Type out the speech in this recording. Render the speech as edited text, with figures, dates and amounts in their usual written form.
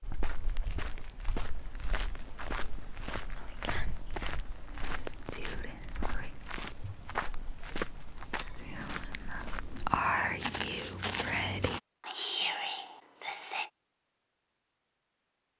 Are you ready? Hearing the scent.